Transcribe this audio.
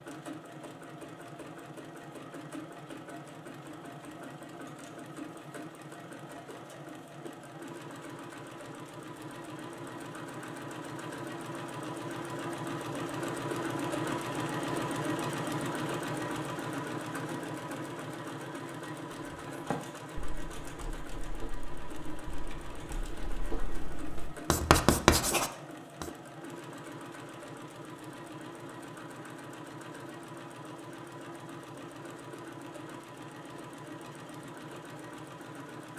(no speech)